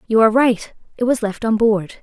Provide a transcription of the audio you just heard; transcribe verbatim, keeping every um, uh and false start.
You are right, it was left on board.